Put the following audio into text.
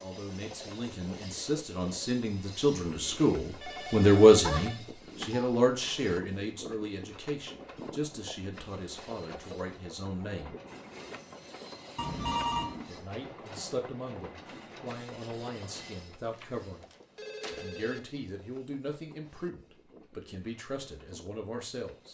Although Nancy Lincoln insisted on sending the children to school, when there was any, she had a large share in Abe's early education, just as she had taught his father to write his own name. At night, he slept among them, lying on a lion's skin without covering. I can guarantee that he will do nothing imprudent, but can be trusted as one of ourselves.